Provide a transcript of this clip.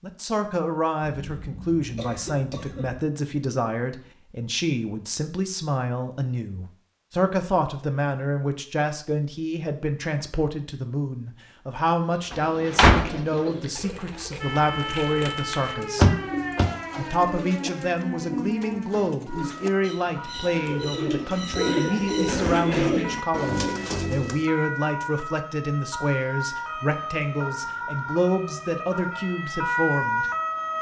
Let Sarka arrive at her conclusion by scientific methods if he desired, and she would simply smile anew. Sarka thought of the manner in which Jaska and he had been transported to the moon, of how much Dahlia seemed to know of the secrets of the laboratory of the Sarkas. On top of each of them was a gleaming globe whose eerie light played over the country immediately surrounding each column, their weird light reflected in the squares, rectangles, and globes that other cubes had formed.